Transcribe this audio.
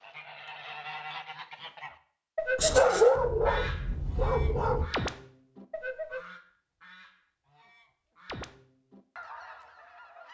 (no speech)